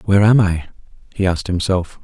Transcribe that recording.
"Where am I?" he asked himself.